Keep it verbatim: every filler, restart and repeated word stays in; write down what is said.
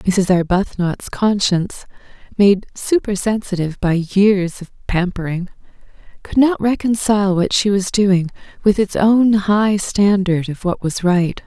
Missus Arbuthnot's conscience, made super-sensitive by years of pampering, could not reconcile what she was doing with its own high standard of what was right.